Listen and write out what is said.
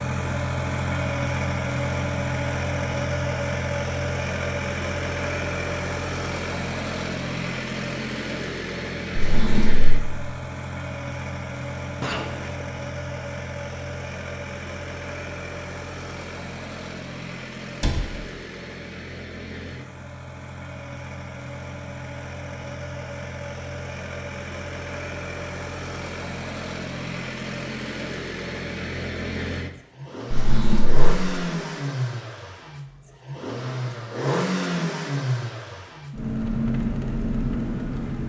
(no speech)